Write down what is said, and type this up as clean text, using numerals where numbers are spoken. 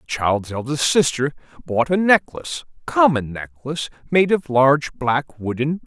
Child's eldest sister bought a necklace, common necklace, made of large black wooden